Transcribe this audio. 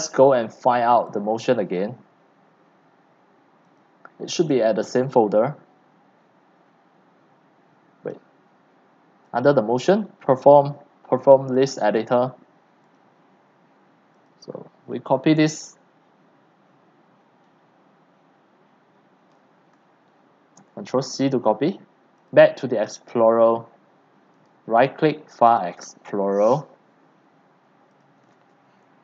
go and find out the motion again. It should be at the same folder. Wait. Under the motion, perform list editor. So we copy this Control C to copy. Back to the Explorer. Right click File Explorer.